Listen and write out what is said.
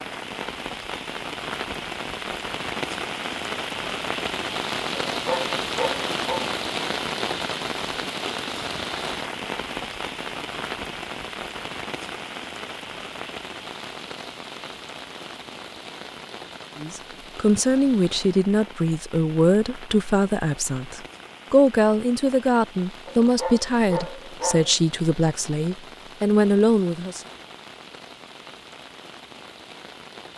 concerning which he did not breathe a word to Father Absinthe. "Go, girl, into the garden, thou must be tired," said she to the black slave, and went alone with her son.